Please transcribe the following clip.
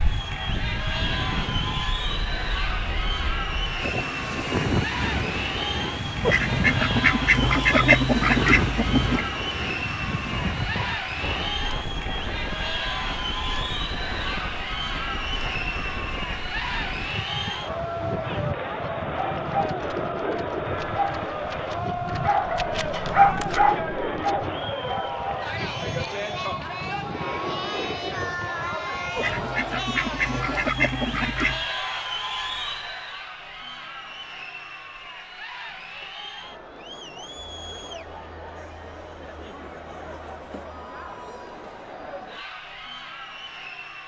(no speech)